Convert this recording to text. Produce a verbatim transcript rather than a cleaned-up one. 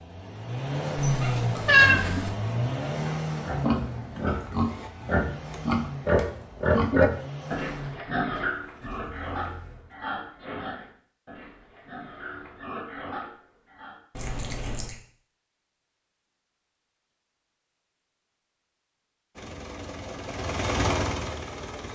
(no speech)